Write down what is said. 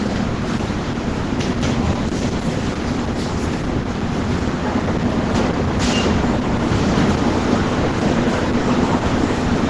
(no speech)